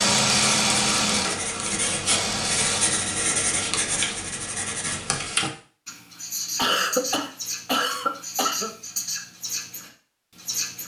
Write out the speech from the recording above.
(no speech)